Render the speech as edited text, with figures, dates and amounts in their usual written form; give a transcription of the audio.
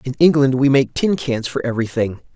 In England, we make tin cans for everything.